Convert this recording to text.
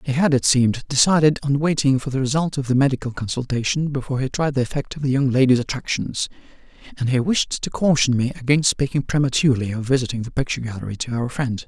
He had, it seemed, decided on waiting for the result of the medical consultation before he tried the effect of the young lady's attractions, and he wished to caution me against speaking prematurely of visiting the picture gallery to our friend.